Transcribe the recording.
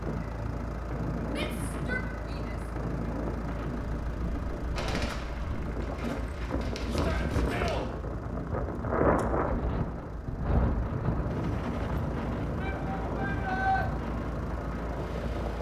(no speech)